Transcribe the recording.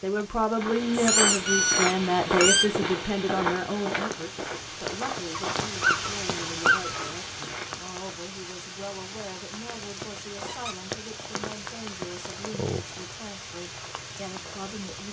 They would probably never have reached land that day if this had depended on their own efforts. But luckily, the king was going in the right direction. Moreover, he was well aware that Norwood was the asylum to which the more dangerous of lunatics were transferred, and a club in the